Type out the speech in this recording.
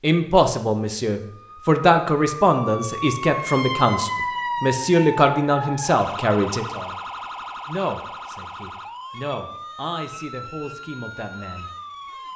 Impossible, monsieur, for that correspondence is kept from the council. Monsieur le Cardinal himself carried it on. No, said he, no, I see the whole scheme of that man.